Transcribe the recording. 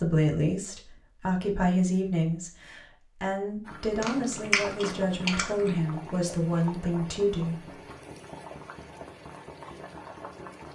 possibly at least, occupy his evenings, and did honestly what his judgment told him was the one thing to do.